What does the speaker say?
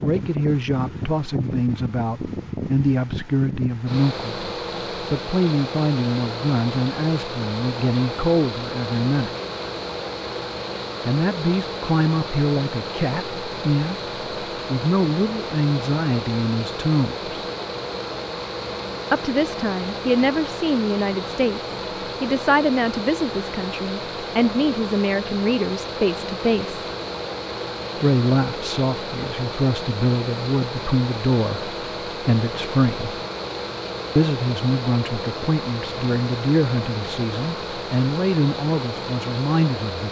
Ray could hear Jacques tossing things about in the obscurity of the nucleus, but plainly finding no guns, and aspirin were getting colder every minute. "Can that beast climb up here like a cat?" he asked, with no little anxiety in his tones. Up to this time, he had never seen the United States. He decided now to visit this country and meet his American readers face to face. Ray laughed softly as he thrust a billet of wood between the door and its frame. Visit his New Brunswick acquaintance during the deer hunting season, and late in August was reminded of the